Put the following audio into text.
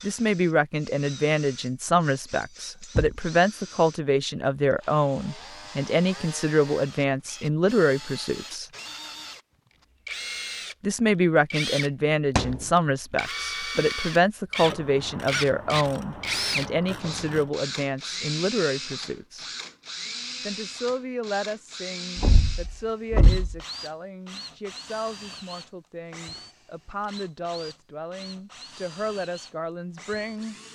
This may be reckoned an advantage in some respects, but it prevents the cultivation of their own and any considerable advance in literary pursuits. This may be reckoned an advantage in some respects, but it prevents the cultivation of their own and any considerable advance in literary pursuits. Then to Sylvia let us sing, that Sylvia is excelling, she excels each mortal thing, upon the dull earth dwelling, to her let us garlands bring.